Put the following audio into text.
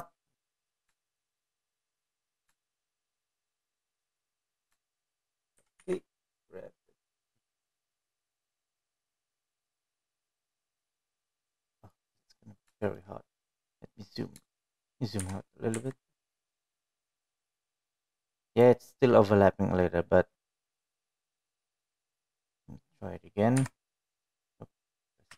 Okay, grab it. Oh, it's gonna be very hard. Let me zoom out a little bit. Yeah, it's still overlapping a little, but try it again.